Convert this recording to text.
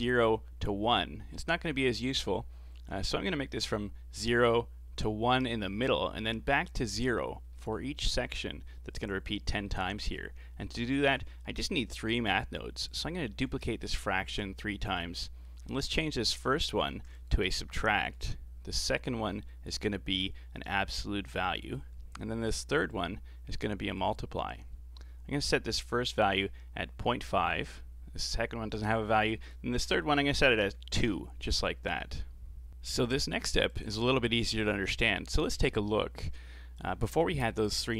0 to 1. It's not going to be as useful. So I'm going to make this from 0 to 1 in the middle, and then back to 0 for each section. That's going to repeat 10 times here. And to do that, I just need 3 math nodes. So I'm going to duplicate this fraction 3 times. And let's change this first one to a subtract. The second one is going to be an absolute value. And then this third one is going to be a multiply. I'm going to set this first value at 0.5. The second one doesn't have a value. And this third one I'm going to set it as 2, just like that. So this next step is a little bit easier to understand. So let's take a look. Before we had those 3